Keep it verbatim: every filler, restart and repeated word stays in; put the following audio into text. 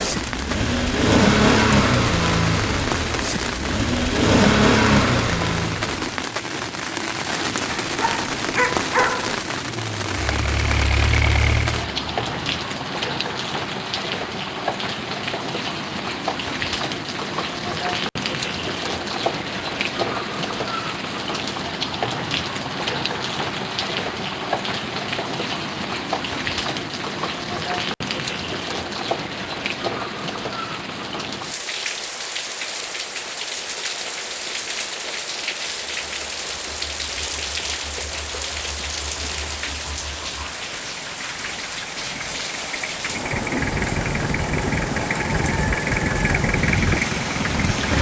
(no speech)